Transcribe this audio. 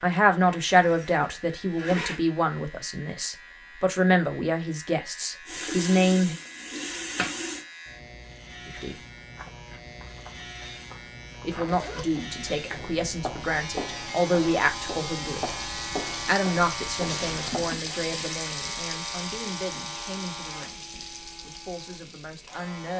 I have not a shadow of doubt that he will want to be one with us in this. But remember, we are his guests. His name... It will not do to take acquiescence for granted, although we act for her good. Adam knocked at Sir Nathaniel's door in the grey of the morning, and, on being bidden, came into the room, with forces of the most unnerving